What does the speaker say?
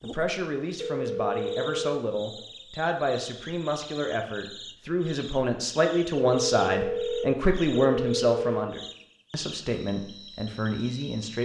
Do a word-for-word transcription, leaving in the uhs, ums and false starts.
The pressure released from his body ever so little, Tad by a supreme muscular effort, threw his opponent slightly to one side and quickly wormed himself from under. Of statement, and for an easy and straight